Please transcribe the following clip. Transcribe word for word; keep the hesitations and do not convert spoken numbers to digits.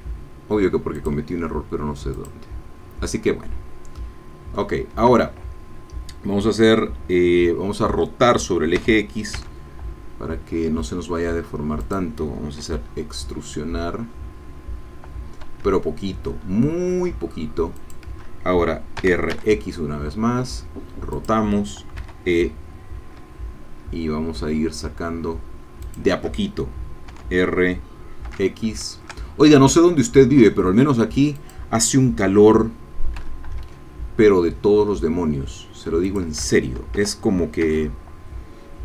Obvio que porque cometí un error, pero no sé dónde. Así que bueno. Ok, ahora vamos a hacer, eh, vamos a rotar sobre el eje X para que no se nos vaya a deformar tanto. Vamos a hacer extrusionar, pero poquito, muy poquito. Ahora R X una vez más, rotamos, E, y vamos a ir sacando de a poquito. R X. Oiga, no sé dónde usted vive, pero al menos aquí hace un calor, pero de todos los demonios. Se lo digo en serio. Es como que